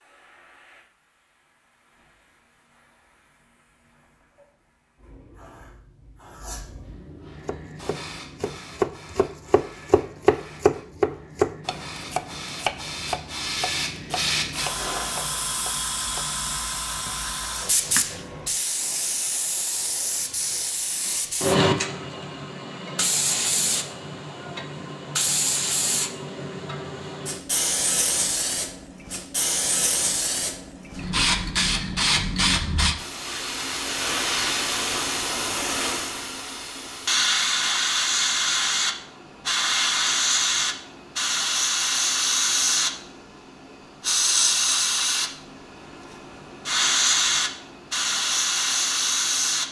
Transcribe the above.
(no speech)